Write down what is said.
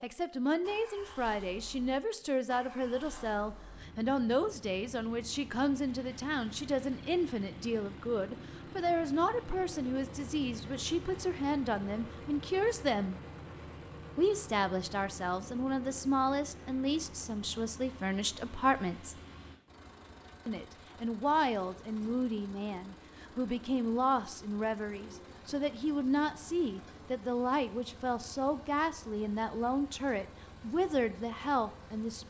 Except Mondays and Fridays she never stirs out of her little cell, and on those days on which she comes into the town she does an infinite deal of good, for there is not a person who is diseased but she puts her hand on them and cures them." We established ourselves in one of the smallest and least sumptuously furnished apartments. A wild and moody man, who became lost in reveries, so that he would not see that the light which fell so ghastly in that lone turret withered the health and the